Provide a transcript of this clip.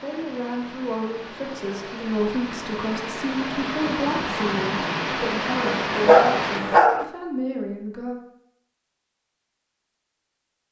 When we ran through our fixes to the northeast across the sea which we call the Black Sea now, but before that called the White Sea, we found Mary in the garden.